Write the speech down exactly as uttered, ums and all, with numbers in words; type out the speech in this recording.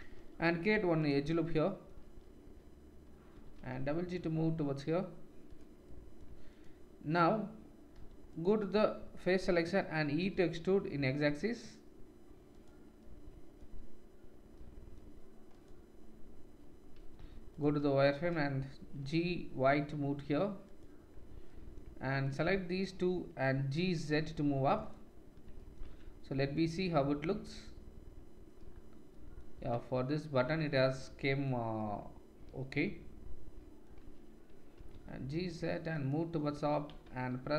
and create one edge loop here, and double G to move towards here. Now go to the face selection and E to extrude in X axis. Go to the wireframe and G Y to move here, and select these two and G Z to move up. So let me see how it looks. Yeah, for this button it has came uh, okay. And G Z and move towards up and press